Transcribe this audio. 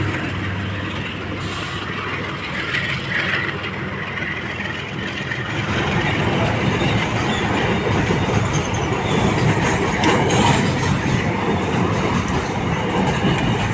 (no speech)